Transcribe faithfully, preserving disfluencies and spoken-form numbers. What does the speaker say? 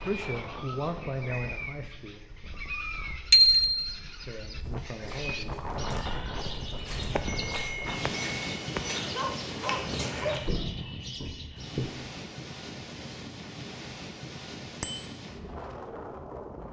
Crucial, who walked by Nell at high school. So yeah, this is a summer holiday.